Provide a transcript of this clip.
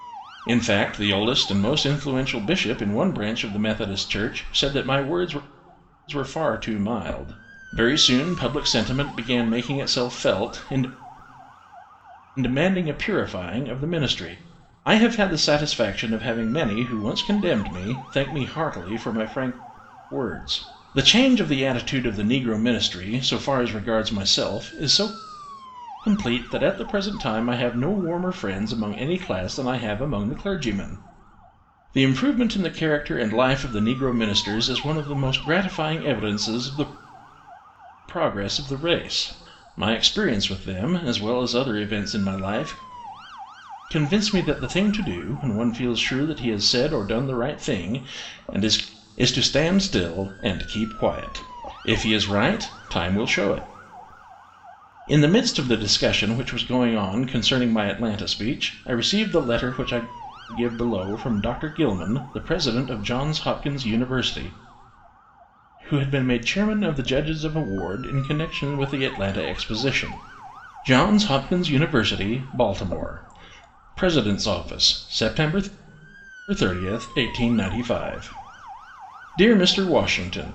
In fact, the oldest and most influential bishop in one branch of the Methodist Church said that my words were far too mild. Very soon public sentiment began making itself felt in demanding a purifying of the ministry. I have had the satisfaction of having many who once condemned me thank me heartily for my frank words. The change of the attitude of the Negro ministry, so far as regards myself, is so complete that at the present time I have no warmer friends among any class than I have among the clergymen. The improvement in the character and life of the Negro ministers is one of the most gratifying evidences of the progress of the race. My experience with them, as well as other events in my life, convince me that the thing to do, when one feels sure that he has said or done the right thing, and is to stand still and keep quiet. If he is right, time will show it. In the midst of the discussion which was going on concerning my Atlanta speech, I received the letter which I give below from Dr. Gilman, the president of Johns Hopkins University, who had been made chairman of the Judges of Award in connection with the Atlanta Exposition. Johns Hopkins University, Baltimore. President's Office, September 30th, 1895. Dear Mr. Washington,